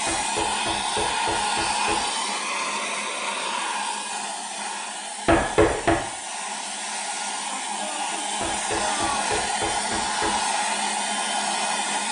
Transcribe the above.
(no speech)